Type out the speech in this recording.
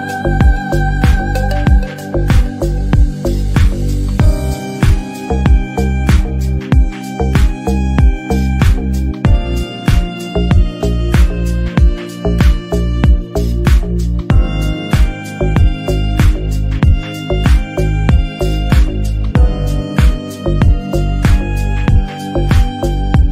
(no speech)